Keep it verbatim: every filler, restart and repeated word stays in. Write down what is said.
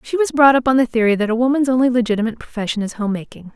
She was brought up on the theory that a woman's only legitimate profession is homemaking.